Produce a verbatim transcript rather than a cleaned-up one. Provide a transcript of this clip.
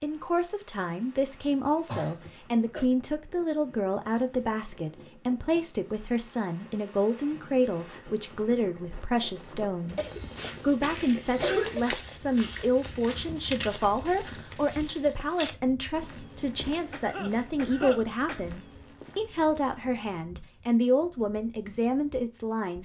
In course of time this came also, and the queen took the little girl out of the basket and placed it with her son in a golden cradle which glittered with precious stones. 'Go back and fetch her, lest some ill fortune should befall her, or enter the palace and trust to chance that nothing evil would happen.' The queen held out her hand, and the old woman examined its lines